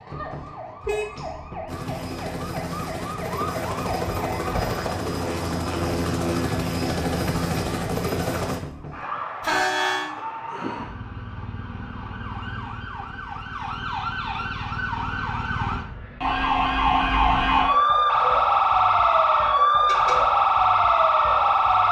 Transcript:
(no speech)